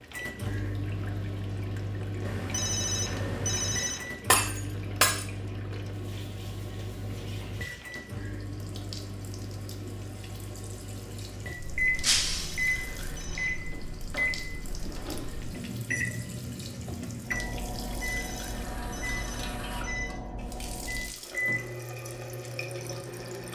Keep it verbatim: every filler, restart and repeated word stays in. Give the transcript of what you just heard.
(no speech)